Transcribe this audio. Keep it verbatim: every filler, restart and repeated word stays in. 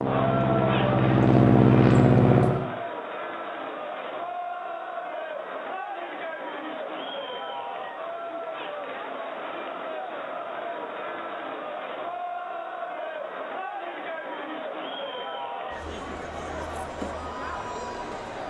(no speech)